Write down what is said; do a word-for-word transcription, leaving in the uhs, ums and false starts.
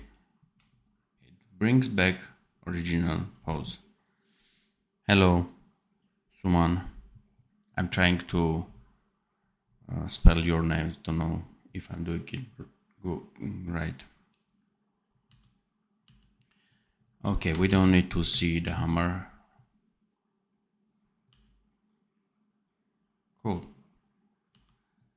It brings back original pose. Hello, Suman. I'm trying to uh, spell your name. Don't know if I'm doing it go right. Okay, we don't need to see the hammer. Cool.